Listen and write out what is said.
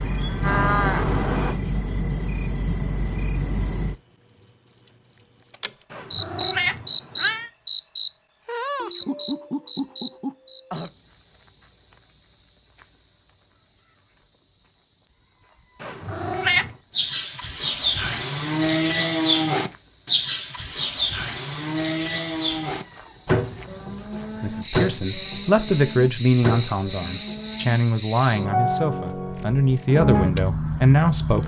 Mrs. Pearson left the vicarage leaning on Tom's arm. Channing was lying on his sofa, underneath the other window, and now spoke